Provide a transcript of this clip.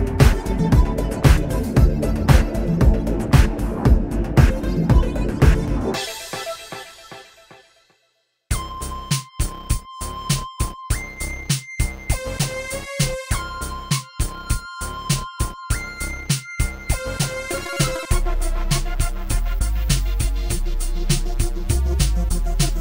(no speech)